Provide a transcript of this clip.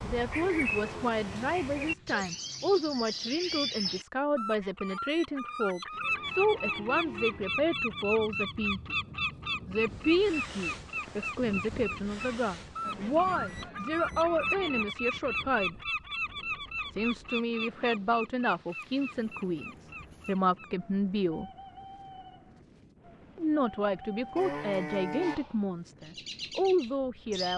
Their closet was quite dry by this time, although much wrinkled and discolored by the penetrating fog, so at once they prepared to follow the Pinky. "The Pinky!" exclaimed the captain of the guard. "Why? They're our enemies, you short-hide!" "Seems to me we've heard about enough of kings and queens," remarked Captain Bill. Not like to be caught a gigantic monster, although he